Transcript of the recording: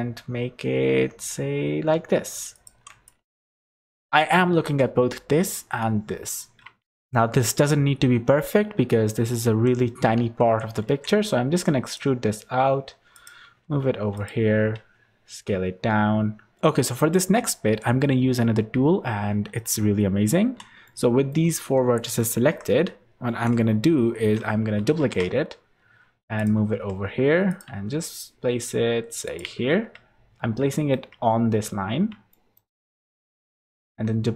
and make it say like this. I am looking at both this and this. Now this doesn't need to be perfect because this is a really tiny part of the picture. So I'm just going to extrude this out, move it over here, scale it down. Okay, so for this next bit, I'm going to use another tool and it's really amazing. So with these 4 vertices selected, what I'm going to do is I'm going to duplicate it and move it over here and just place it, say here. I'm placing it on this line and then